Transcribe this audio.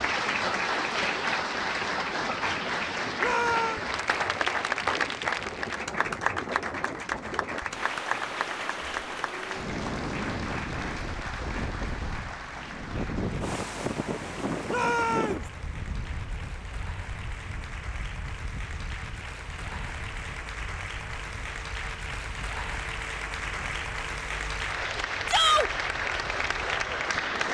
(no speech)